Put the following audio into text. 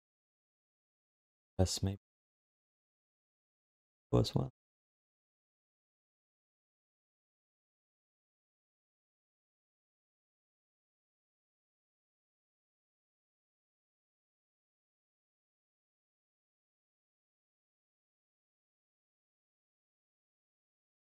Yes, maybe was one.